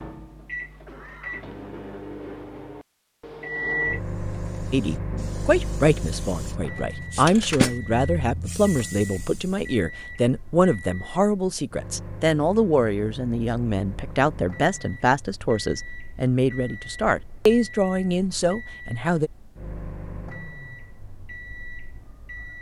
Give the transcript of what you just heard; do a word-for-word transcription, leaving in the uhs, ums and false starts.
Maybe. Quite right, Miss Vaughn, quite right. I'm sure I would rather have the plumber's label put to my ear than one of them horrible secrets. Then all the warriors and the young men picked out their best and fastest horses and made ready to start. Days drawing in so, and how they